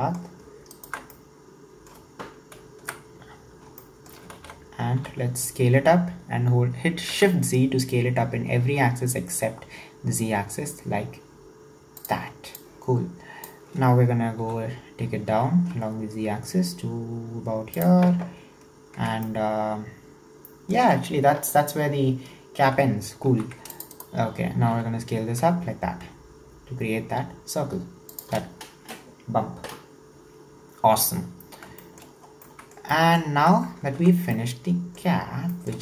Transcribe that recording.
and let's scale it up and hit Shift Z to scale it up in every axis except the Z axis, like that. Cool. Now we're gonna go take it down along the Z axis to about here, and yeah, actually that's where the cap ends. Cool. Okay, now we're gonna scale this up like that to create that circle, that bump. Awesome. And now that we've finished the cap, which